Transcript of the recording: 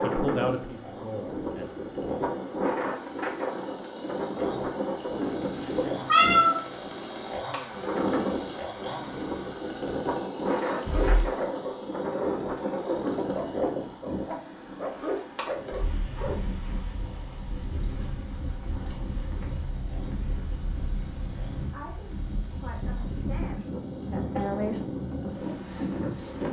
He pulled out a piece of gold and I didn't quite understand that, Alice.